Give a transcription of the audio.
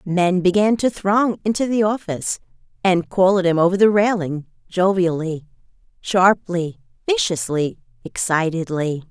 Men began to throng into the office and call at him over the railing, jovially, sharply, viciously, excitedly.